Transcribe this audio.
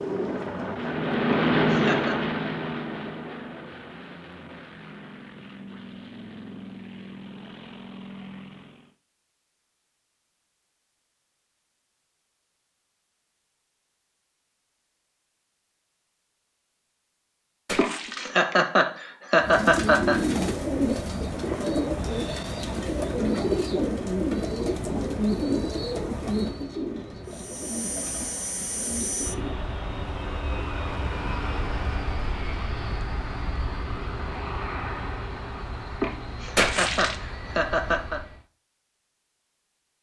(no speech)